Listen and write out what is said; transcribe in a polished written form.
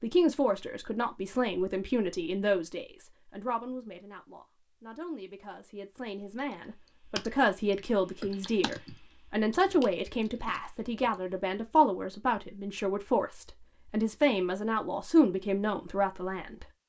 The king's foresters could not be slain with impunity in those days, and Robin was made an outlaw, not only because he had slain his man, but because he had killed the king's deer. And in such a way it came to pass that he gathered a band of followers about him in Sherwood Forest, and his fame as an outlaw soon became known throughout the land.